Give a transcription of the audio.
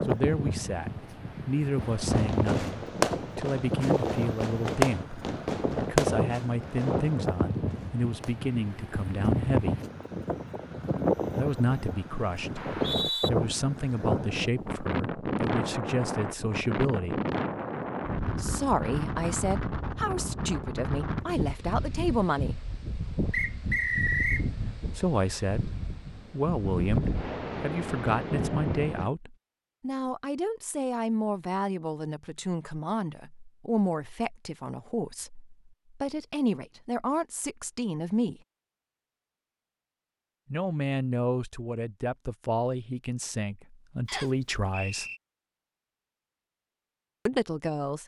So there we sat, neither of us saying nothing, till I began to feel a little damp, because I had my thin things on, and it was beginning to come down heavy. That was not to be crushed. There was something about the shape of her which suggested sociability. "Sorry," I said. "How stupid of me. I left out the table money." So I said, "Well, William, have you forgotten it's my day out?" Now, I don't say I'm more valuable than a platoon commander, or more effective on a horse. But at any rate, there aren't 16 of me. No man knows to what a depth of folly he can sink until he tries. Good little girls.